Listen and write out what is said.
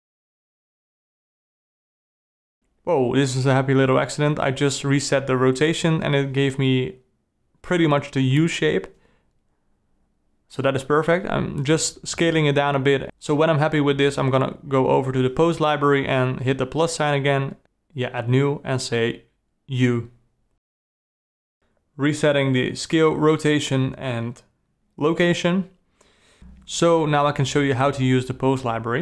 Whoa, this is a happy little accident. I just reset the rotation and it gave me pretty much the U shape. So that is perfect. I'm just scaling it down a bit. So when I'm happy with this, I'm gonna go over to the pose library and hit the plus sign again. Yeah, add new and say U. Resetting the scale, rotation and location. So now I can show you how to use the pose library.